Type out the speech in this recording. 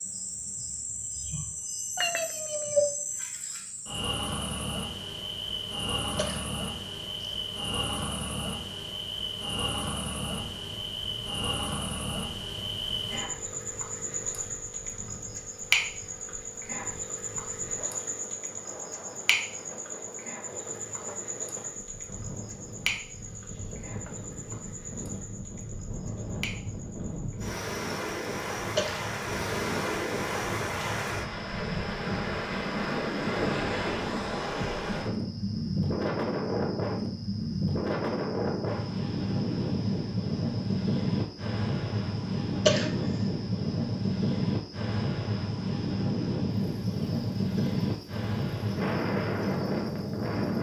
(no speech)